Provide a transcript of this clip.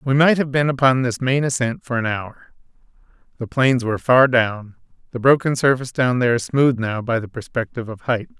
We might have been upon this main ascent for an hour. The plains were far down, the broken surface down there smoothed now by the perspective of height.